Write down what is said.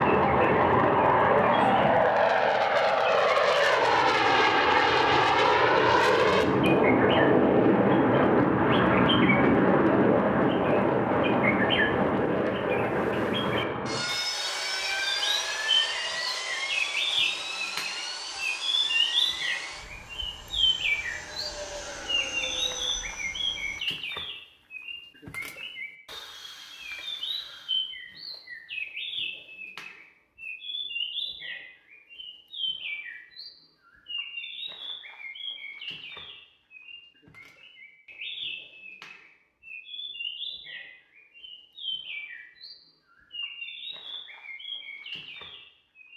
(no speech)